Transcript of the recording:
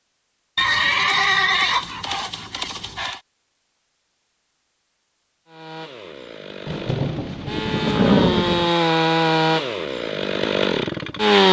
(no speech)